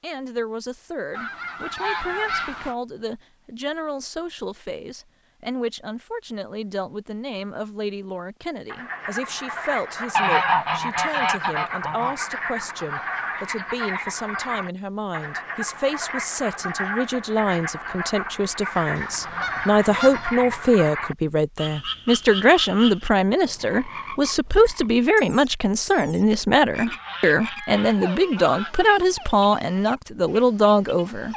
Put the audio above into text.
And there was a third, which may perhaps be called the general social phase, and which unfortunately dealt with the name of Lady Laura Kennedy. As if she felt his look, she turned to him and asked a question that had been for some time in her mind. His face was set into rigid lines of contemptuous defiance. Neither hope nor fear could be read there. Mr. Gresham, the Prime Minister, was supposed to be very much concerned in this matter. And then the big dog put out his paw and knocked the little dog over.